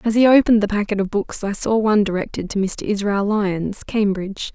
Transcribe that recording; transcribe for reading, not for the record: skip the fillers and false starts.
As he opened the packet of books, I saw one directed to Mr. Israel Lyons, Cambridge.